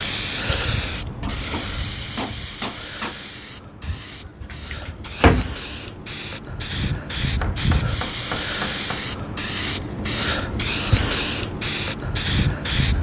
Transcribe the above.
(no speech)